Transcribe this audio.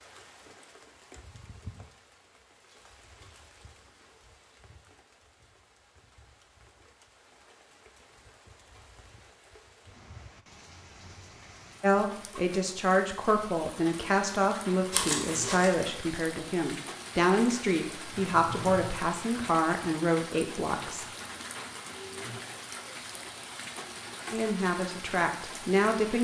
A discharged corporal in a cast-off mufti is stylish compared to him. Down in the street, he hopped aboard a passing car and rode 8 blocks. He inhabits a tract, now dipping